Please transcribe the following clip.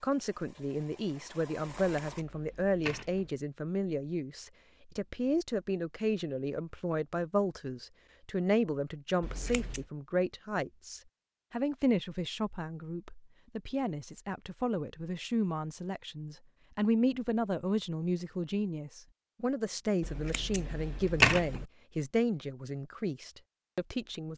Consequently, in the East, where the umbrella has been from the earliest ages in familiar use, it appears to have been occasionally employed by vaulters to enable them to jump safely from great heights. Having finished with his Chopin group, the pianist is apt to follow it with his Schumann selections, and we meet with another original musical genius. One of the stays of the machine having given way, his danger was increased. The teaching was